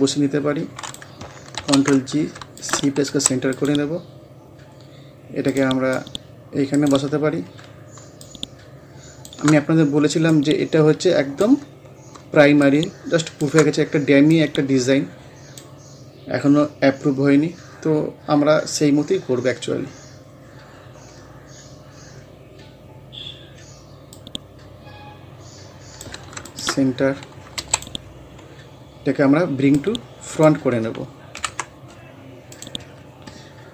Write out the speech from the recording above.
বসে নিতে পারি। Ctrl+G C প্রেস করে সেন্টার করে নেব। এটাকে আমরা এইখানে বসাতে পারি। আমি আপনাদের বলেছিলাম যে এটা হচ্ছে একদম প্রাইমারি, জাস্ট প্রুফ হয়ে গেছে, একটা ড্যামি একটা ডিজাইন, এখনও অ্যাপ্রুভ হয়নি, তো আমরা সেই মতোই করব অ্যাকচুয়ালি। সেন্টার, এটাকে আমরা ব্রিং টু ফ্রন্ট করে নেব।